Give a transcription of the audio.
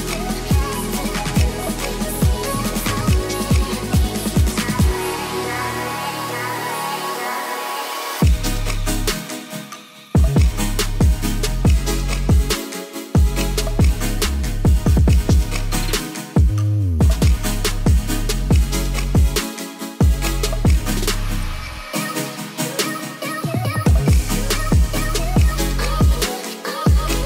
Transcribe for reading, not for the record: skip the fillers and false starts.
(no speech)